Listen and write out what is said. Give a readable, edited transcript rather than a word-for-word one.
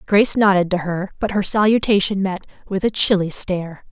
Grace nodded to her, but her salutation met with a chilly stare.